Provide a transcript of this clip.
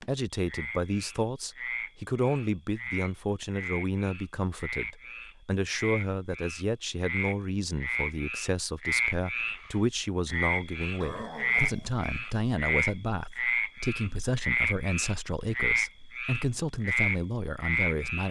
Agitated by these thoughts, he could only bid the unfortunate Rowena be comforted, and assure her that as yet she had no reason for the excess of despair to which she was now giving way. At the present time, Diana was at Bath, taking possession of her ancestral acres, and consulting the family lawyer on various matters.